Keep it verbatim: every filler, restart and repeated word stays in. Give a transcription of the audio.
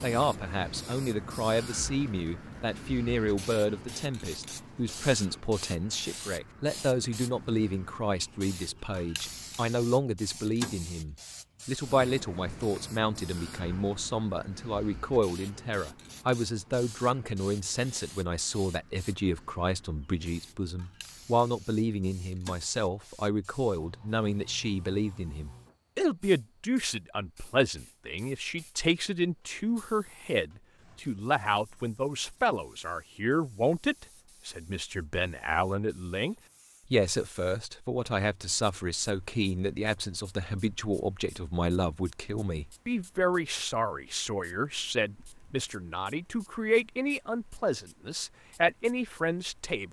They are perhaps only the cry of the sea mew, that funereal bird of the tempest, whose presence portends shipwreck. Let those who do not believe in Christ read this page. I no longer disbelieved in him. Little by little my thoughts mounted and became more sombre until I recoiled in terror. I was as though drunken or insensate when I saw that effigy of Christ on Brigitte's bosom. While not believing in him myself, I recoiled, knowing that she believed in him. It'll be a deuced unpleasant thing if she takes it into her head to let out when those fellows are here, won't it? Said Mister Ben Allen at length. Yes, at first, for what I have to suffer is so keen that the absence of the habitual object of my love would kill me. Be very sorry, Sawyer, said Mister Noddy, to create any unpleasantness at any friend's table.